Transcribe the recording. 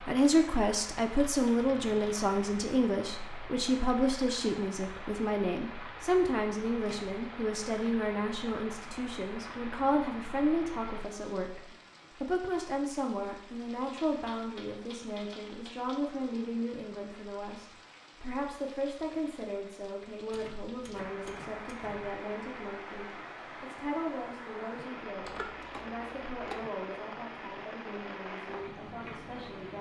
At his request, I put some little German songs into English, which he published as sheet music with my name. Sometimes an Englishman who was studying our national institutions would call and have a friendly talk with us at work. The book must end somewhere, and the natural boundary of this narrative is drawn with my leaving New England for the West. Perhaps the first I considered so came when a poem of mine was accepted by the Atlantic Monthly. Its title was The Rosy Grove, and as the poet Lowell was at that time living in New England, I felt especially